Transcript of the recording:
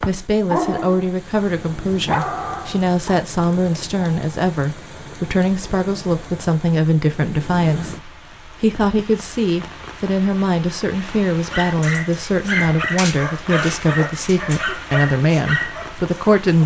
Miss Bayliss had already recovered her composure. She now sat sombre and stern as ever, returning Spargo's look with something of indifferent defiance. He thought he could see that in her mind a certain fear was battling with a certain amount of wonder that he had discovered the secret. Another man. But the court didn't